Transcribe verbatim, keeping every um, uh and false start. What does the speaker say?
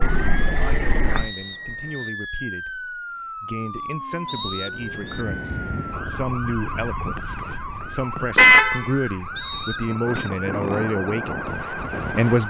Mind over mind and continually repeated, gained insensibly at each recurrence some new eloquence, some fresh congruity with the emotion it had already awakened, and was